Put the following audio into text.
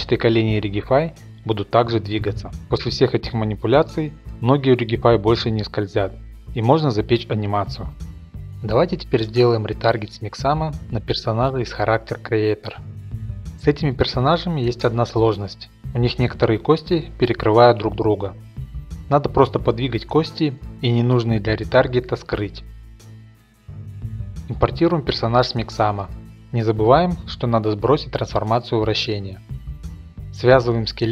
колени Rigify будут также двигаться. После всех этих манипуляций ноги у Rigify больше не скользят и можно запечь анимацию. Давайте теперь сделаем ретаргет с миксама на персонажа из Character Creator. С этими персонажами есть одна сложность. У них некоторые кости перекрывают друг друга. Надо просто подвигать кости и ненужные для ретаргета скрыть. Импортируем персонаж с миксама. Не забываем, что надо сбросить трансформацию вращения. Связываем скелет